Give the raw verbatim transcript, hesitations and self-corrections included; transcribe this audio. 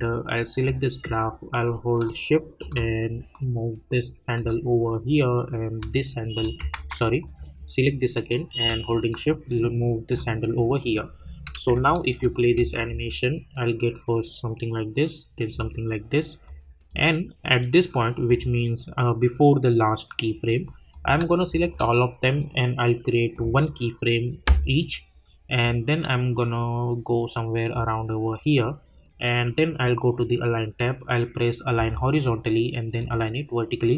uh, I'll select this graph, I'll hold shift and move this handle over here, and this handle, sorry, select this again and holding shift will move this handle over here. So now if you play this animation, I'll get first something like this, then something like this, and at this point, which means uh, before the last keyframe, I'm gonna select all of them and I'll create one keyframe each, and then I'm gonna go somewhere around over here, and then I'll go to the align tab, I'll press align horizontally and then align it vertically.